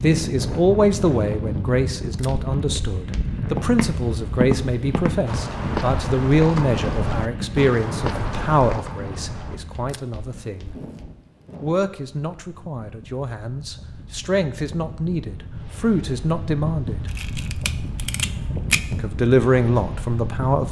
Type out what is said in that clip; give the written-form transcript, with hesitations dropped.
This is always the way when grace is not understood. The principles of grace may be professed, but the real measure of our experience of the power of grace is quite another thing. Work is not required at your hands. Strength is not needed. Fruit is not demanded. Of delivering Lot from the power of